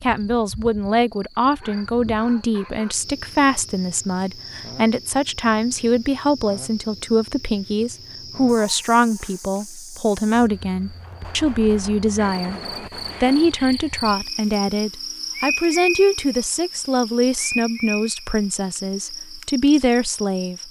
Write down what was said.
Cap'n Bill's wooden leg would often go down deep and stick fast in this mud, and at such times he would be helpless until 2 of the Pinkies, who were a strong people, pulled him out again. "It shall be as you desire." Then he turned to Trot and added, "I present you to the 6 lovely snub-nosed princesses, to be their slave.